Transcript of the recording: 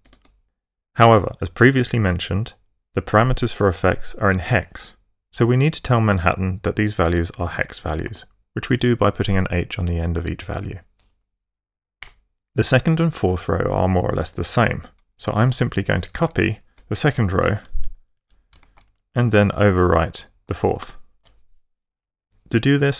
However, as previously mentioned, the parameters for effects are in hex, so we need to tell Manhattan that these values are hex values, which we do by putting an H on the end of each value. The second and fourth row are more or less the same, so I'm simply going to copy the second row and then overwrite the fourth. To do this,